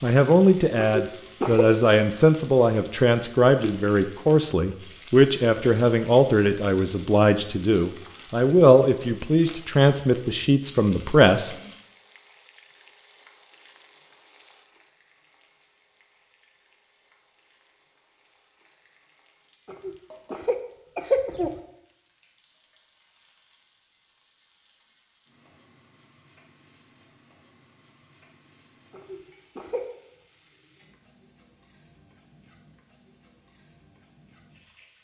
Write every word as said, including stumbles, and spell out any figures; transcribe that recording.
I have only to add that as I am sensible I have transcribed it very coarsely, which after having altered it I was obliged to do, I will, if you please to transmit the sheets from the press,